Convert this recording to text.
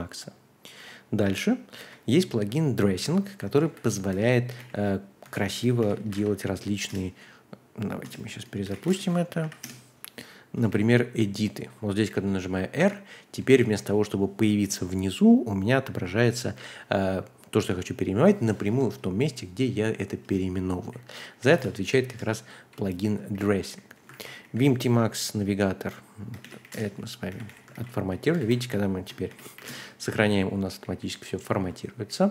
Дальше есть плагин Dressing, который позволяет красиво делать различные... Давайте мы сейчас перезапустим это. Например, эдиты. Вот здесь, когда нажимаю R, теперь вместо того, чтобы появиться внизу, у меня отображается то, что я хочу переименовать, напрямую в том месте, где я это переименовываю. За это отвечает как раз плагин Dressing. Vim Tmax навигатор. Это мы с вами отформатировали. Видите, когда мы теперь сохраняем, у нас автоматически все форматируется.